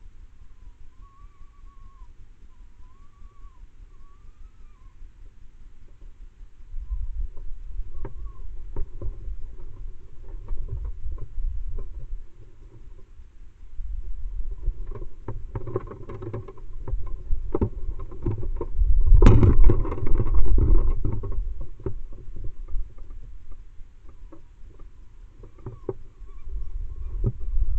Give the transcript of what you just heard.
(no speech)